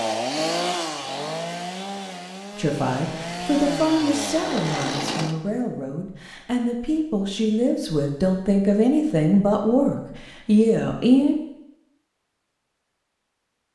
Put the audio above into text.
For the farm is 7 miles from the railroad, and the people she lives with don't think of anything but work. Yeah, Ian?